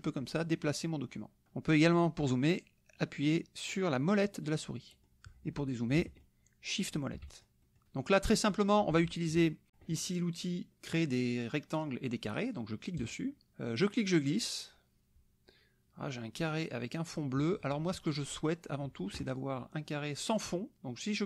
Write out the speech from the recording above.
peux comme ça déplacer mon document. On peut également, pour zoomer, appuyer sur la molette de la souris. Et pour dézoomer, Shift molette. Donc là, très simplement, on va utiliser ici l'outil créer des rectangles et des carrés. Donc je clique dessus. Je clique, je glisse. Ah, j'ai un carré avec un fond bleu. Alors moi, ce que je souhaite avant tout, c'est d'avoir un carré sans fond. Donc si je